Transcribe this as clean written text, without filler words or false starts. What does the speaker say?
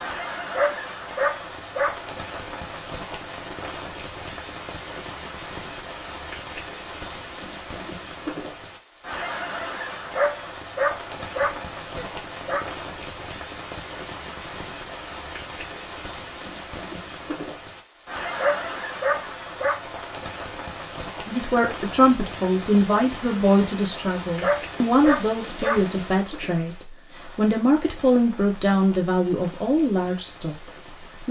If it were a trumpet call to invite her boy to the struggle, one of those periods of bad trade, when the market falling brought down the value of all large stocks,